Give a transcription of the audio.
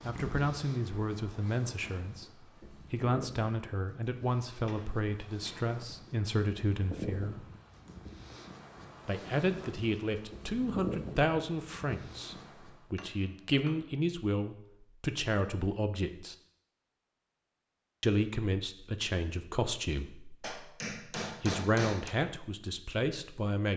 After pronouncing these words with immense assurance, he glanced down at her and at once fell a prey to distress, incertitude, and fear. They added that he had left 200,000 francs, which he had given in his will to charitable objects. Gradually commenced a change of costume. His round hat was displaced by a